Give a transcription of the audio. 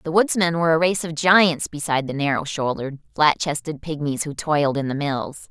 The woodsmen were a race of giants beside the narrow-shouldered, flat-chested pygmies who toiled in the mills.